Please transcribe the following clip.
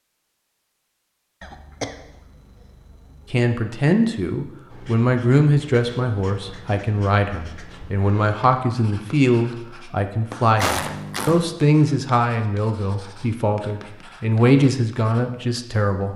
Can pretend to. When my groom has dressed my horse, I can ride him. And when my hawk is in the field, I can fly him. Most things is high in Millville, he faltered, and wages has gone up just terrible.